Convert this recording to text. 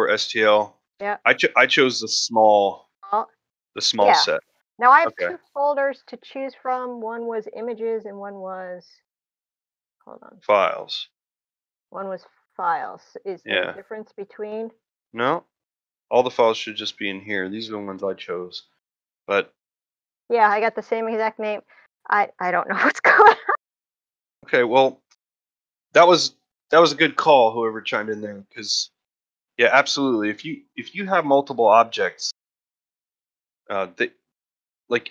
for STL. Yeah. I chose the small set. Now I have 2 folders to choose from. One was images and one was files. One was files. Is there a difference between? No. All the files should just be in here. These are the ones I chose. But yeah, I got the same exact name. I don't know what's going on. Okay, well, that was a good call, whoever chimed in there, because yeah, absolutely. If you have multiple objects, like